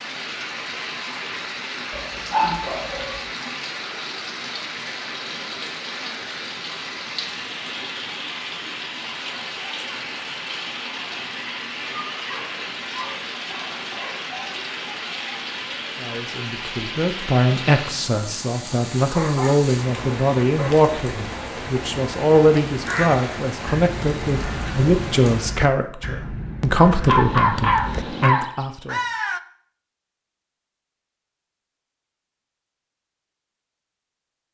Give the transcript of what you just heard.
Is indicated by an excess of that lateral rolling of the body and walking, which was already described as connected with voluptuous character, uncomfortable about it, and after.